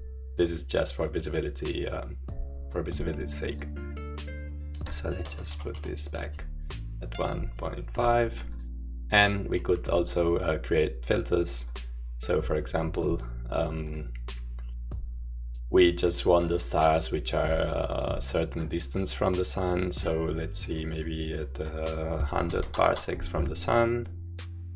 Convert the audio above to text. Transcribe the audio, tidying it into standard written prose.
this is just for visibility's sake. So let's just put this back at 1.5, and we could also create filters. So for example, we just want the stars which are a certain distance from the sun. So let's see, maybe at 100 parsecs from the sun.